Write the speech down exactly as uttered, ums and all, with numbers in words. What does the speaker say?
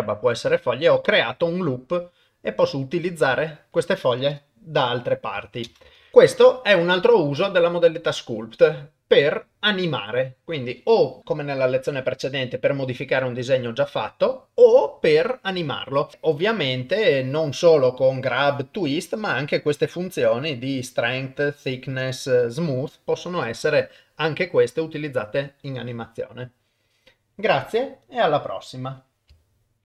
può essere foglie, ho creato un loop e posso utilizzare queste foglie da altre parti. Questo è un altro uso della modalità Sculpt per animare, quindi o come nella lezione precedente per modificare un disegno già fatto o per animarlo. Ovviamente non solo con grab, twist, ma anche queste funzioni di strength, thickness, smooth possono essere anche queste utilizzate in animazione. Grazie e alla prossima!